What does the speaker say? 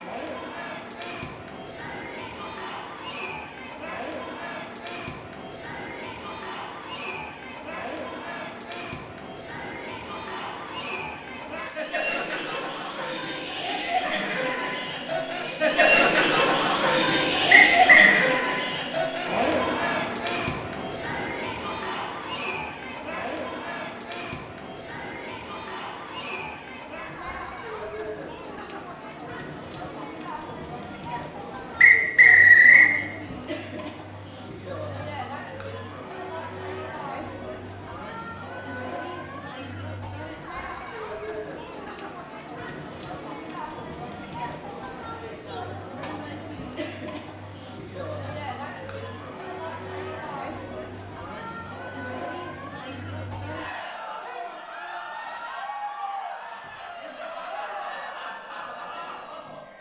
(no speech)